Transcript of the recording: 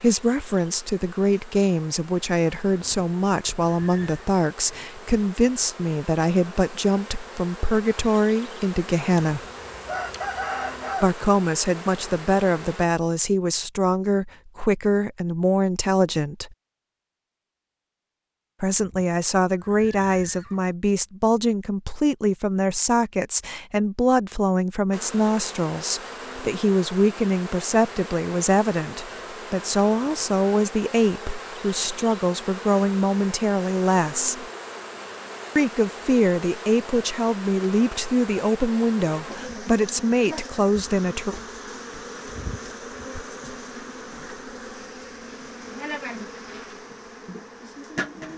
His reference to the great games of which I had heard so much while among the Tharks convinced me that I had but jumped from purgatory into Gehenna. Barcomas had much the better of the battle, as he was stronger, quicker, and more intelligent. Presently I saw the great eyes of my beast bulging completely from their sockets and blood flowing from its nostrils. That he was weakening perceptibly was evident, but so also was the ape, whose struggles were growing momentarily less. With a shriek of fear, the ape which held me leaped through the open window, but its mate closed in a